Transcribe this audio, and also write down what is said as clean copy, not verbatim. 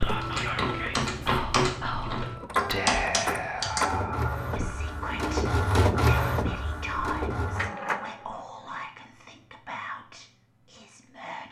(no speech)